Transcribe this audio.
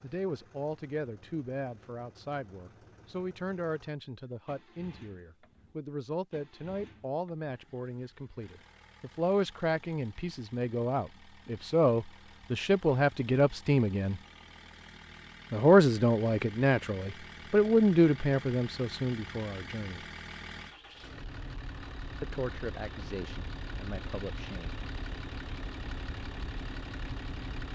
The day was altogether too bad for outside work, so we turned our attention to the hut interior, with the result that tonight all the matchboarding is completed. The floe is cracking and pieces may go out. If so, the ship will have to get up steam again. The horses don't like it naturally, but it wouldn't do to pamper them so soon before our journey. The torture of accusation and my public shame.